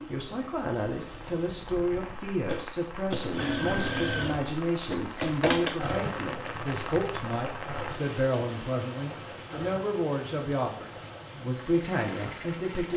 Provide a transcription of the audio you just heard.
Your psychoanalysts tell a story of fear, suppressions, monstrous imaginations, symbolic replacement. There's hope tonight, said Beryl unpleasantly, but no reward shall be offered. Was Britannia, as depicted